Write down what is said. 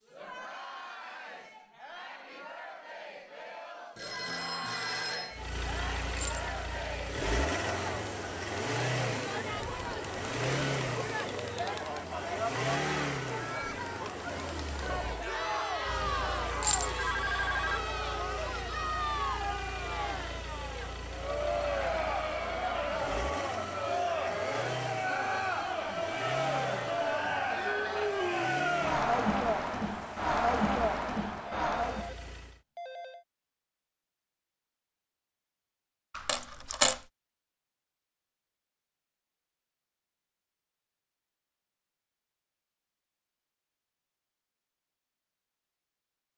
Surprise! Happy birthday, Bill! Surprise!